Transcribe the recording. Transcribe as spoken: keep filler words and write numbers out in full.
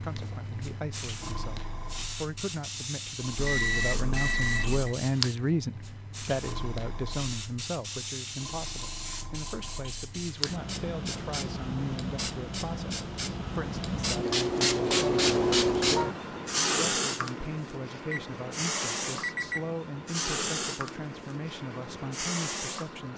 Consequently, he isolates himself, for he could not submit to the majority without renouncing his will and his reason, that is, without disowning himself, which is impossible. In the first place, the bees would not fail to try some new industrial process, for instance, that of making and painful education of our instinct, this slow and imperceptible transformation of our spontaneous perceptions